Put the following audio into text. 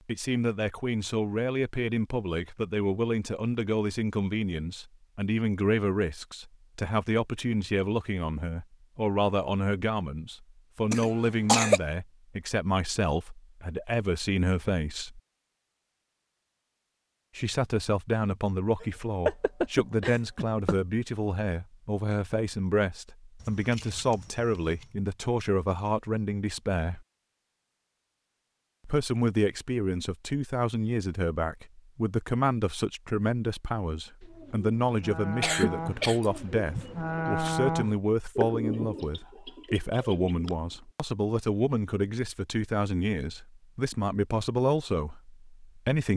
It seemed that their queen so rarely appeared in public that they were willing to undergo this inconvenience, and even graver risks, to have the opportunity of looking on her, or rather on her garments, for no living man there, except myself, had ever seen her face. She sat herself down upon the rocky floor, shook the dense cloud of her beautiful hair over her face and breast, and began to sob terribly in the torture of a heart-rending despair. A person with the experience of 2,000 years at her back, with the command of such tremendous powers, and the knowledge of a mystery that could hold off death, was certainly worth falling in love with, if ever woman was. Possible that a woman could exist for 2,000 years. This might be possible also. Anything